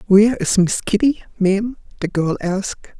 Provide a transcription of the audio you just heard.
"Where is Miss Kitty, ma'am?" the girl asked.